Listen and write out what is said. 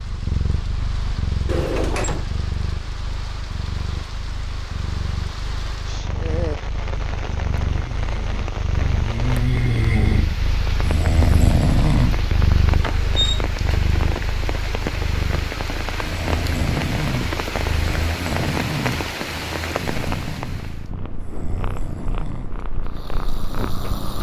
(no speech)